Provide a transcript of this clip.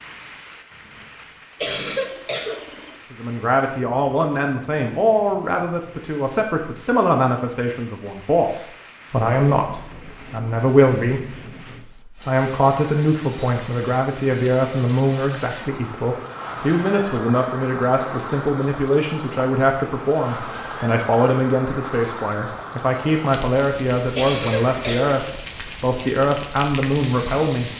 Prism and gravity are one and the same, or rather that the two are separate but similar manifestations of one force. But I am not, and never will be. I am caught at the neutral point where the gravity of the Earth and the Moon are exactly equal. A few minutes was enough for me to grasp the simple manipulations which I would have to perform, and I followed him again to the space choir. If I keep my polarity as it was when left the Earth, both the Earth and the Moon repel me.